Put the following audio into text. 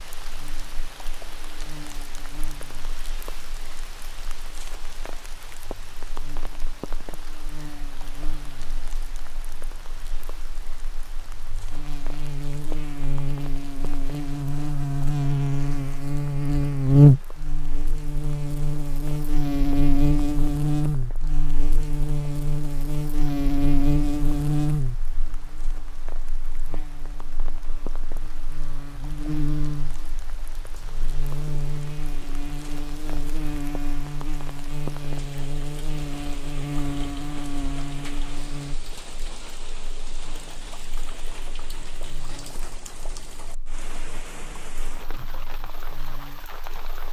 (no speech)